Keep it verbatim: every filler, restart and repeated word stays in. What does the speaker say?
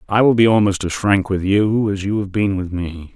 I will be almost as frank with you as you have been with me.